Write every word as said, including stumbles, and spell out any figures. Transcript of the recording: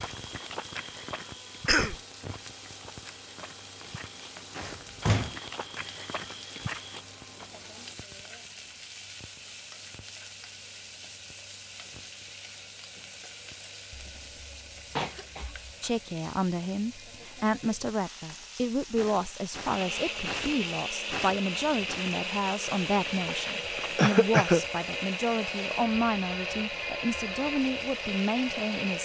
Check here under him, and Mister Rattler. It would be lost as far as it could be lost by a majority in that house on that notion. And it was by that majority or minority that Mister Daubeny would be maintained in his